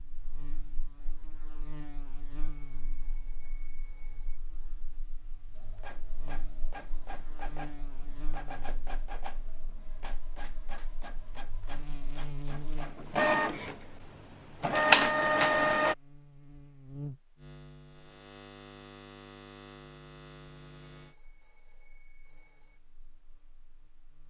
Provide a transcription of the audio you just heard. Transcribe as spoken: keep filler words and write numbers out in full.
(no speech)